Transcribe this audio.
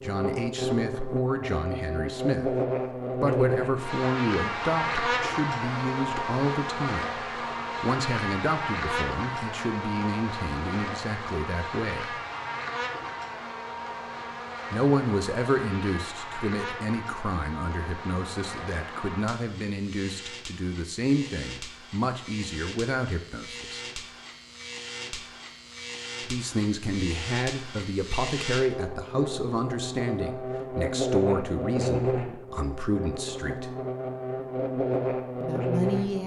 John H. Smith or John Henry Smith, but whatever form you adopt should be used all the time. Once having adopted the form, it should be maintained in exactly that way. No one was ever induced to commit any crime under hypnosis that could not have been induced to do the same thing much easier without hypnosis. These things can be had of the apothecary at the House of Understanding, next door to Reason, on Prudence Street.